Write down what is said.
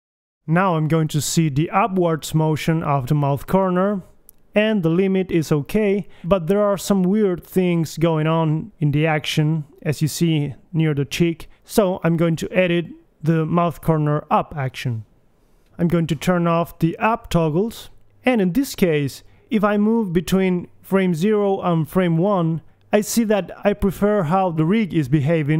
Now I'm going to see the upwards motion of the mouth corner, and the limit is okay, but there are some weird things going on in the action, as you see near the cheek, so I'm going to edit the mouth corner up action. I'm going to turn off the up toggles, and in this case, if I move between frame 0 and frame 1, I see that I prefer how the rig is behaving